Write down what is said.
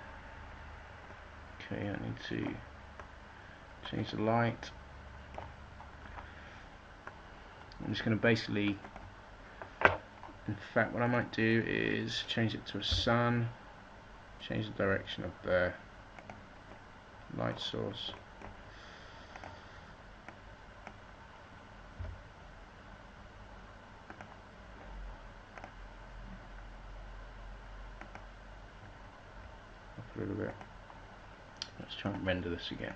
Okay, I need to change the light. I'm just going to basically, in fact what I might do is change it to a sun, change the direction of the light source. Up a little bit. Let's try and render this again.